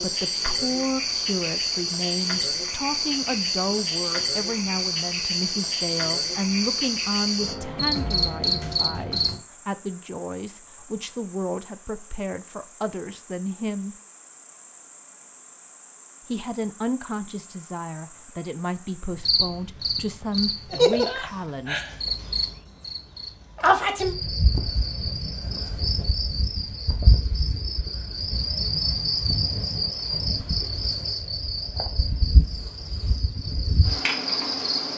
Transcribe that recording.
But the poor curate remained, talking a dull word every now and then to Mrs. Dale, and looking on with tantalized eyes at the joys which the world had prepared for others than him. He had an unconscious desire that it might be postponed to some Greek calendar. Auf Atem!